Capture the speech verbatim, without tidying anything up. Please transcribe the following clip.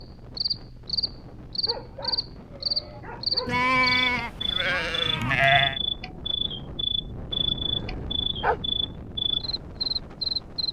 (no speech)